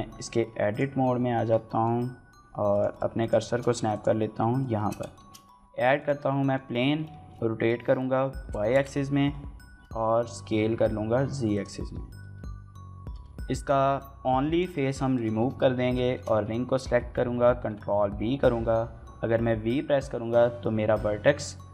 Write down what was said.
इसके edit mode में आ जाता हूँ और अपने कर्सर को स्नैप कर लेता हूँ। यहाँ पर ऐड करता हूँ मैं प्लेन, रोटेट करूँगा y एक्सिस में और स्केल कर लूँगा z एक्सिस में। इसका ओनली फेस हम रिमूव कर देंगे और रिंग को सेलेक्ट करूँगा, कंट्रोल V करूँगा। अगर मैं V प्रेस करूँगा तो मेरा वर्टेक्स